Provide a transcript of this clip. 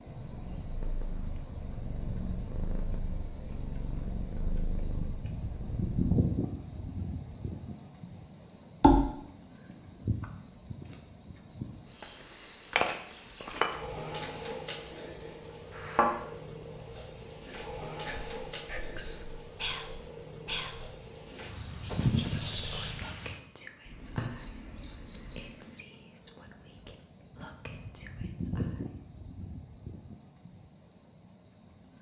(no speech)